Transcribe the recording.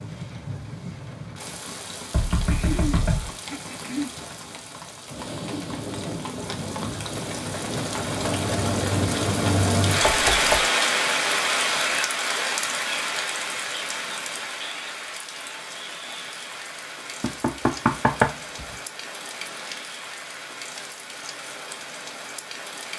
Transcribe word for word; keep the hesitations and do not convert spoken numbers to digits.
(no speech)